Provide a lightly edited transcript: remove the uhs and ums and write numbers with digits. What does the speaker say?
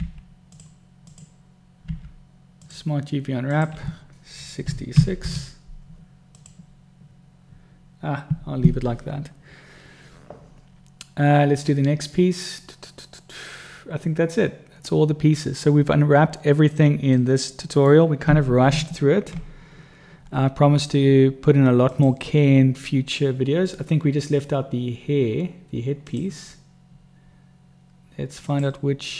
Smart TV unwrap 66. I'll leave it like that. Let's do the next piece. I think that's it. That's all the pieces. So we've unwrapped everything in this tutorial. We kind of rushed through it. I promise to put in a lot more care in future videos. I think we just left out the hair, the headpiece. Let's find out which